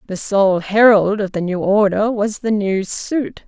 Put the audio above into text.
The sole herald of the new order was the new suit,